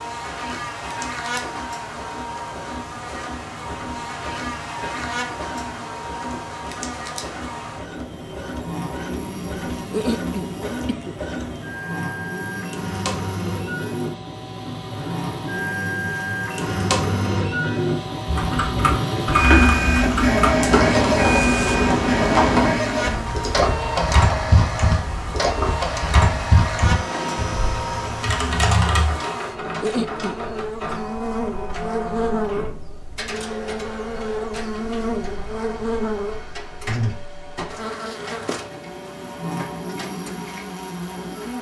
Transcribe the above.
(no speech)